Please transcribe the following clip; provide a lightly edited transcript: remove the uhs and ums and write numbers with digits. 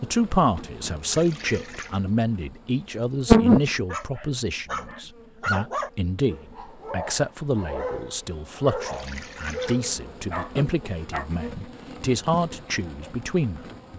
The two parties have so chipped and amended each other's initial propositions that, indeed, except for the labels still fluttering adhesive to the implicated men, it is hard to choose between them.